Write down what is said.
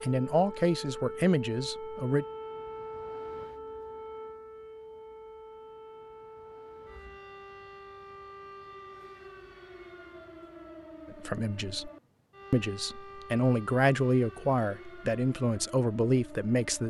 and in all cases where images from images and only gradually acquire that influence over belief that makes the